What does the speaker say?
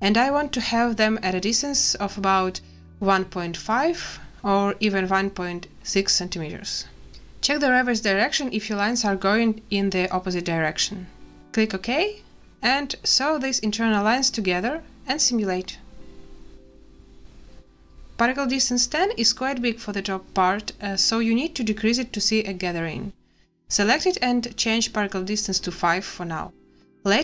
and I want to have them at a distance of about 1.5 or even 1.6 centimeters. Check the reverse direction if your lines are going in the opposite direction. Click OK and sew these internal lines together and simulate. Particle distance 10 is quite big for the top part, so you need to decrease it to see a gathering. Select it and change particle distance to 5 for now.